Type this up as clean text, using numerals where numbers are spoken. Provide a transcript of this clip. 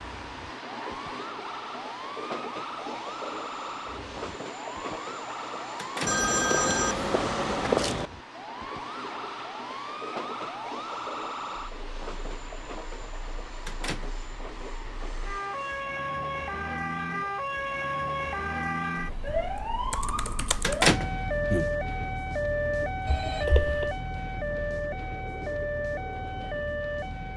(no speech)